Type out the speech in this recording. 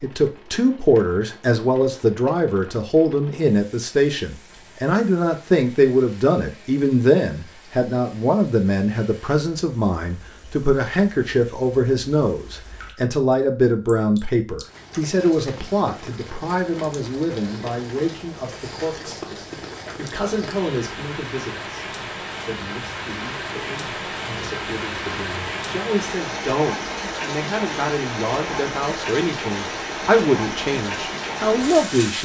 It took 2 porters as well as the driver to hold him in at the station, and I do not think they would have done it even then had not one of the men had the presence of mind to put a handkerchief over his nose and to light a bit of brown paper. He said it was a plot to deprive him of his living by raking up the corpses. "Your cousin Cohen is coming to visit us," said Miss Kitty quickly, and disappeared into the window. "She always says don't, and they haven't got any yard to their house or anything. I wouldn't change." "How lovely!" she